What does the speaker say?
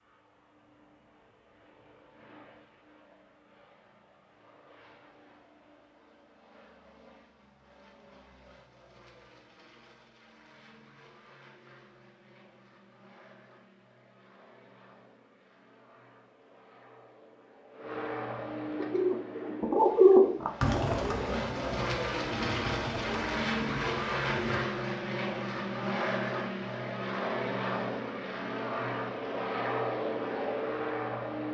(no speech)